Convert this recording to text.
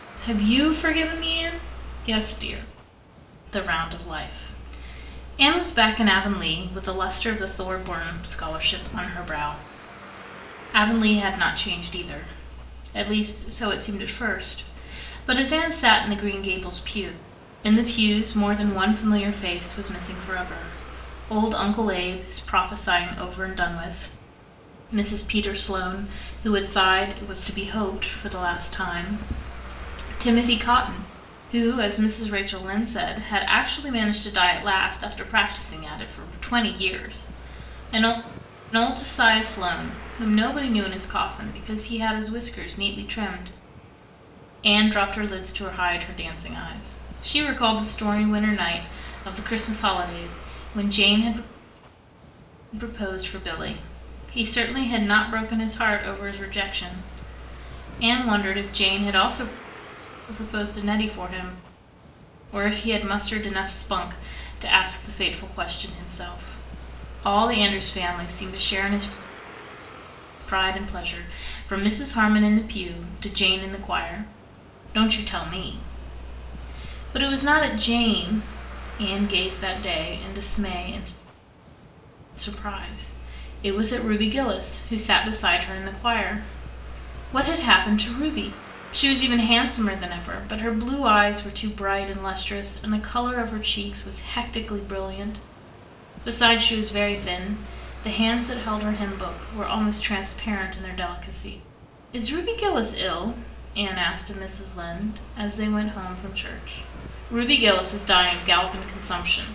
Have you forgiven me, Anne? Yes, dear. The round of life. Anne was back in Avonlea with the luster of the Thorburn scholarship on her brow. Avonlea had not changed either. At least, so it seemed at first. But as Anne sat in the Green Gables pew, in the pews more than one familiar face was missing forever. Old Uncle Abe, his prophesying over and done with. Mrs. Peter Sloane, who had sighed, it was to be hoped, for the last time. Timothy Cotton, who, as Mrs. Rachel Lynde said, had actually managed to die at last after practicing at it for 20 years. And old Josiah Sloane, whom nobody knew in his coffin because he had his whiskers neatly trimmed. Anne dropped her lids to hide her dancing eyes. She recalled the stormy winter night of the Christmas holidays when Jane had proposed for Billy. He certainly had not broken his heart over his rejection. Anne wondered if Jane had also proposed to Nettie for him, or if he had mustered enough spunk to ask the fateful question himself. All the Andrews family seemed to share in his pride and pleasure, from Mrs. Harmon in the pew to Jane in the choir. Don't you tell me. But it was not at Jane Anne gazed that day in dismay and surprise. It was at Ruby Gillis, who sat beside her in the choir. What had happened to Ruby? She was even handsomer than ever, but her blue eyes were too bright and lustrous, and the color of her cheeks was hectically brilliant. Besides, she was very thin. The hands that held her hymn book were almost transparent in their delicacy. "Is Ruby Gillis ill?" Anne asked of Mrs. Lynde as they went home from church. "Ruby Gillis is dying of galloping consumption,"